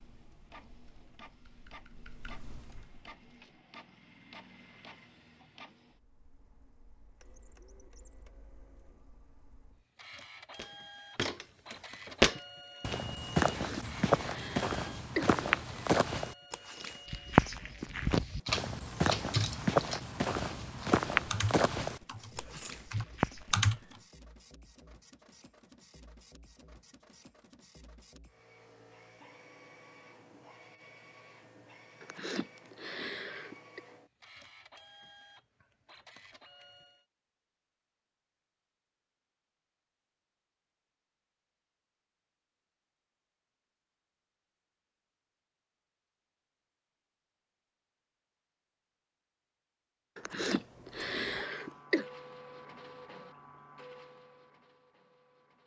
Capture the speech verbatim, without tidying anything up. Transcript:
(no speech)